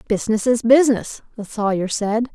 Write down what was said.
Business is business, the Sawyer said.